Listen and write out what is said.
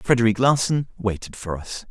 Frederic Larsen waited for us.